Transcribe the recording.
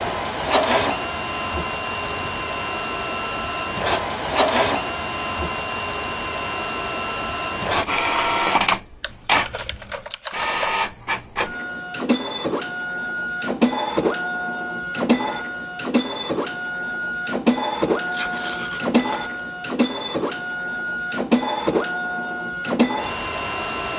(no speech)